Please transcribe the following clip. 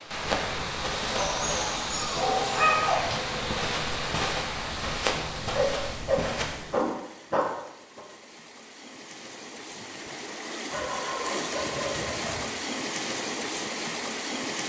(no speech)